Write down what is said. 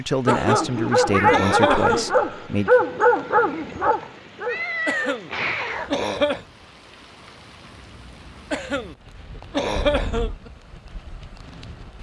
Tilden asked him to restate it once or twice.